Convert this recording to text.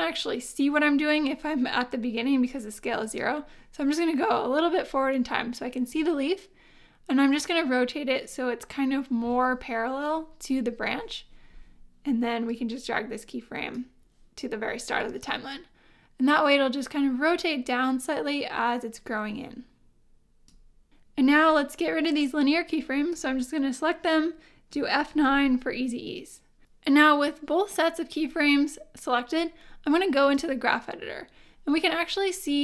actually see what I'm doing if I'm at the beginning because the scale is 0. So I'm just going to go a little bit forward in time so I can see the leaf, and I'm just going to rotate it so it's kind of more parallel to the branch, and then we can just drag this keyframe to the very start of the timeline. And that way it'll just kind of rotate down slightly as it's growing in. And now let's get rid of these linear keyframes. So I'm just going to select them, do F9 for easy ease. And now with both sets of keyframes selected, I'm going to go into the graph editor, and we can actually see